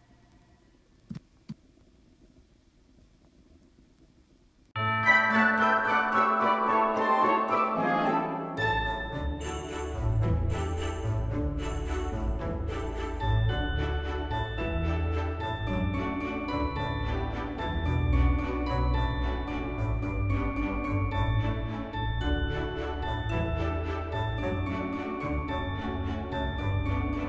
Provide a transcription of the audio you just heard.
(no speech)